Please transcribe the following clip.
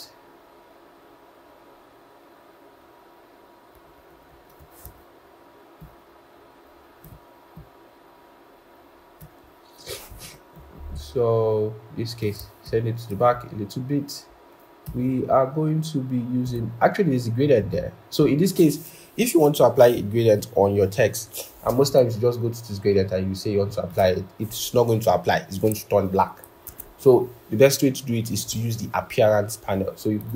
So this case, send it to the back a little bit. We are going to be using, actually there's a gradient there. So in this case, if you want to apply a gradient on your text, and most times you just go to this gradient and you say you want to apply it, it's not going to apply, it's going to turn black. So the best way to do it is to use the appearance panel. So you